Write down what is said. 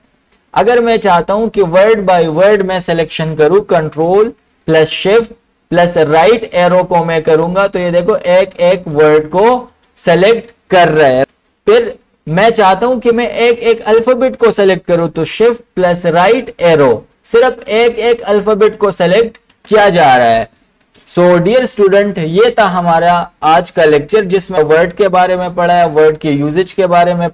अगर मैं चाहता हूं कि वर्ड बाय वर्ड मैं सिलेक्शन करूं, control plus shift plus right arrow को मैं करूंगा तो ये देखो एक एक वर्ड को सेलेक्ट कर रहा है। फिर मैं चाहता हूं कि मैं एक एक अल्फाबेट को सेलेक्ट करूं तो शिफ्ट प्लस राइट एरो, सिर्फ एक एक अल्फाबेट को सेलेक्ट किया जा रहा है। सो डियर स्टूडेंट, ये था हमारा आज का लेक्चर जिसमें वर्ड के बारे में पढ़ा है, वर्ड के यूजेज के बारे में